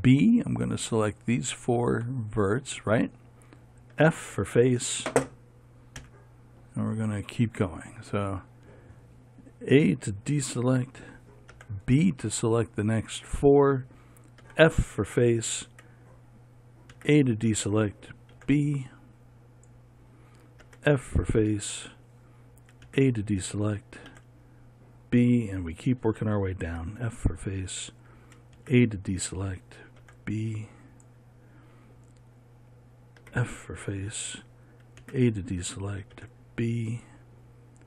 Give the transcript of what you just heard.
B, I'm going to select these 4 verts, right? F for face, and we're going to keep going. So A to deselect, B to select the next 4, F for face, A to deselect, B, F for face, A to deselect, B, and we keep working our way down. F for face, A to deselect, B, F for face, A to deselect, B,